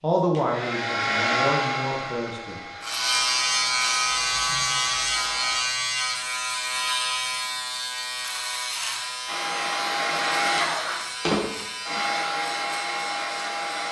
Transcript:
All the while you get more and more close to it.